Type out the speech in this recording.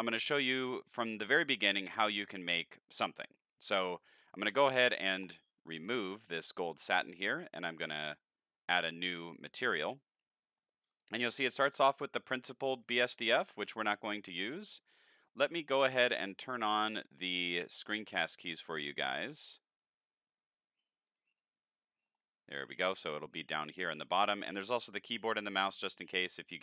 I'm going to show you from the very beginning how you can make something. So I'm going to go ahead and remove this gold satin here, and I'm going to add a new material. And you'll see it starts off with the principled BSDF, which we're not going to use. Let me go ahead and turn on the screencast keys for you guys. There we go. So it'll be down here in the bottom. And there's also the keyboard and the mouse just in case if you